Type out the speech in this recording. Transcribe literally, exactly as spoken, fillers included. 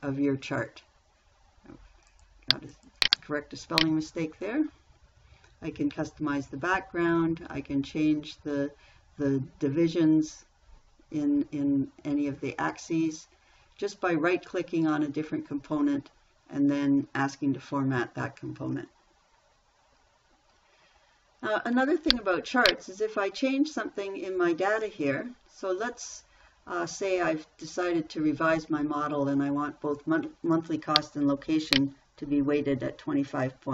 of your chart. Got to correct a spelling mistake there. I can customize the background. I can change the the divisions in in any of the axes just by right clicking on a different component and then asking to format that component. Uh, another thing about charts is if I change something in my data here, so let's uh, say I've decided to revise my model and I want both mon monthly cost and location to be weighted at twenty-five point